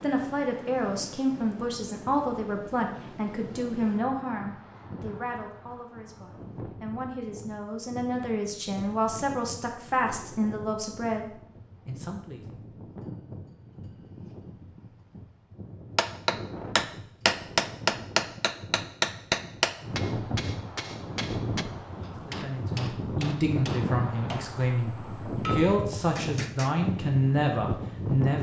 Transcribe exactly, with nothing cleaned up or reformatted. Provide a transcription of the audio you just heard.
Then a flight of arrows came from the bushes, and although they were blunt and could do him no harm, they rattled all over his body, and one hit his nose and another his chin, while several stuck fast in the loaves of bread. In some places. Indignantly from him, exclaiming, "Guilt such as thine can never, never